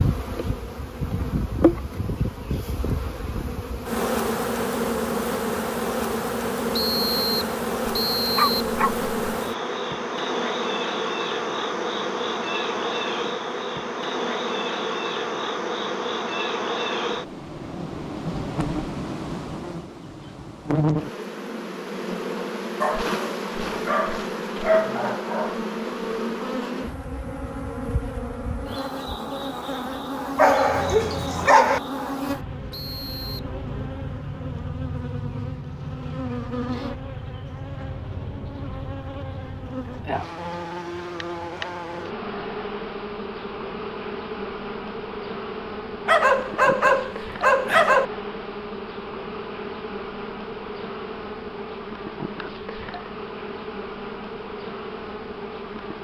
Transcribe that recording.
Ja.